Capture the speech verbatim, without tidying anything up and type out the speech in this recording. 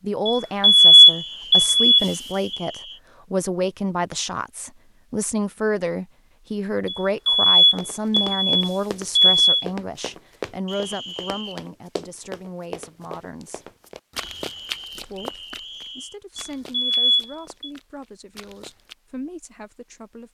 The old ancestor, asleep in his blanket, was awakened by the shots. Listening further, he heard a great cry from some man in mortal distress or anguish, and rose up grumbling at the disturbing ways of moderns. Wolf, instead of sending me those rascally brothers of yours, for me to have the trouble of